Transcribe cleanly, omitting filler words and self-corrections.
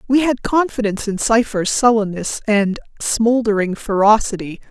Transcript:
We had confidence in Cypher's sullenness and smoldering ferocity,